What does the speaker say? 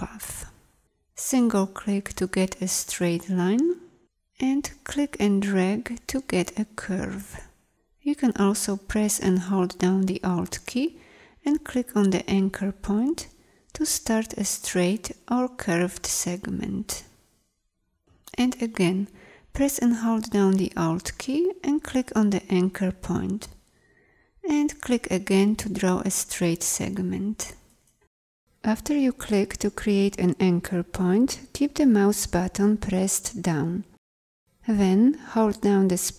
path. Single click to get a straight line and click and drag to get a curve. You can also press and hold down the Alt key and click on the anchor point to start a straight or curved segment. And again, press and hold down the Alt key and click on the anchor point. And click again to draw a straight segment. After you click to create an anchor point, keep the mouse button pressed down. Then hold down the